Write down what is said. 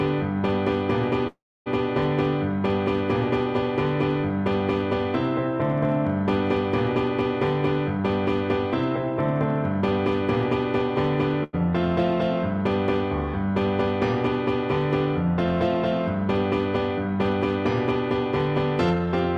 (no speech)